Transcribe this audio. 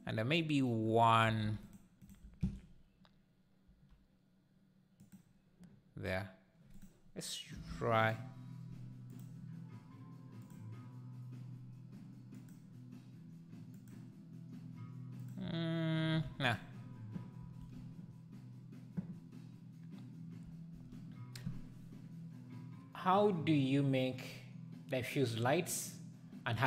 And there may be one there. Let's try. Nah. How do you make diffuse lights?